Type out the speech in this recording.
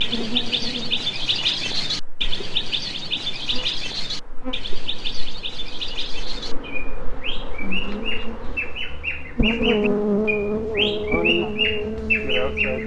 Honey, get outside.